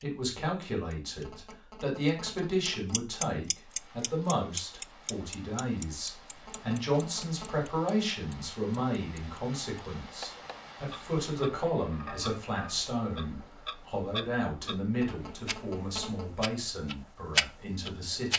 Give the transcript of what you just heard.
It was calculated that the expedition would take, at the most, 40 days, and Johnson's preparations were made in consequence. At foot of the column is a flat stone, hollowed out in the middle to form a small basin into the city.